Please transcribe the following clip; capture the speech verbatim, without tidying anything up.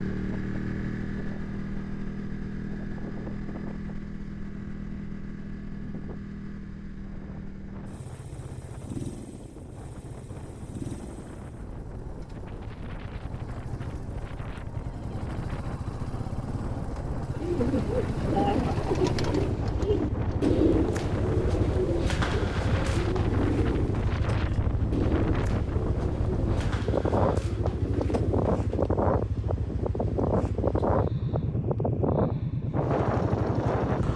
(no speech)